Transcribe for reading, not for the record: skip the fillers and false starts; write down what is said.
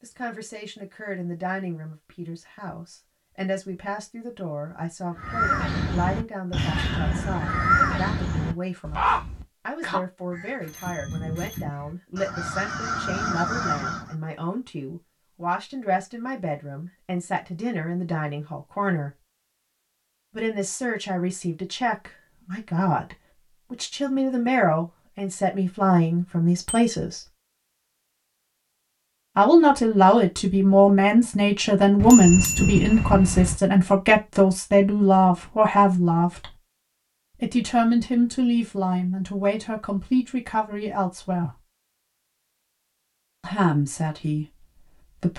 This conversation occurred in the dining room of Peter's house, and as we passed through the door, I saw Claire gliding down the passage outside, rapidly away from us. I was therefore very tired when I went down, lit the central chain-levered lamp, and my own too, washed and dressed in my bedroom, and sat to dinner in the dining hall corner. But in this search I received a check, my God, which chilled me to the marrow and set me flying from these places. I will not allow it to be more man's nature than woman's to be inconsistent and forget those they do love or have loved. It determined him to leave Lyme and to wait her complete recovery elsewhere. Ham, said he, the